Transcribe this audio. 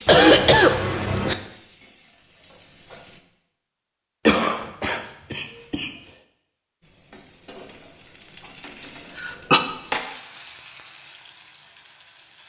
(no speech)